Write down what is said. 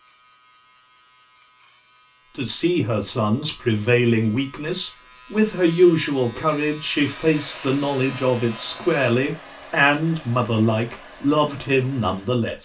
To see her son's prevailing weakness, with her usual courage she faced the knowledge of it squarely, and, mother-like, loved him none the less.